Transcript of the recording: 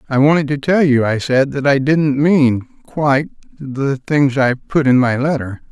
I wanted to tell you, I said, that I didn't mean quite the things I put in my letter.